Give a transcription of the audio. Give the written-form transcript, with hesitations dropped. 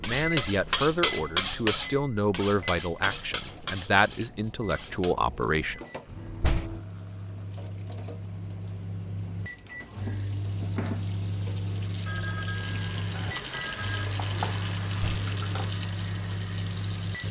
man is yet further ordered to a still nobler vital action, and that is intellectual operation.